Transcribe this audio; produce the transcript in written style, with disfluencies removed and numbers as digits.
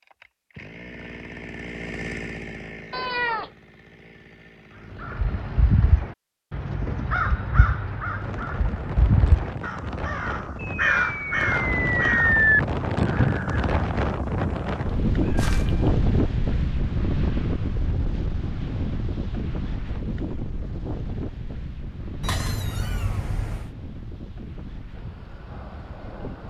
(no speech)